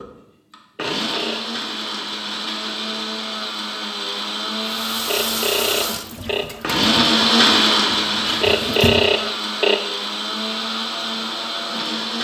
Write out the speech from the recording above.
(no speech)